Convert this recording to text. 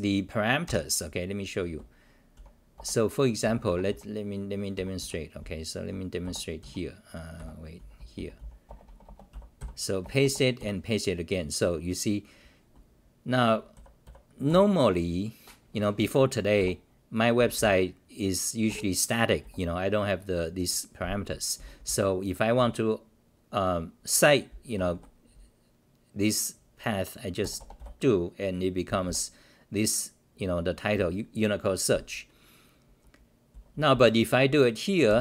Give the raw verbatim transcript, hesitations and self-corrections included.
the parameters. Okay, let me show you. So for example, let let me let me demonstrate. Okay, so let me demonstrate here. Uh, wait here. So paste it and paste it again. So you see, now normally, you know, before today, my website is usually static. You know, I don't have the these parameters. So if I want to um, cite, you know, this path, I just do, and it becomes this, you know, the title Unicode search. Now, but if I do it here,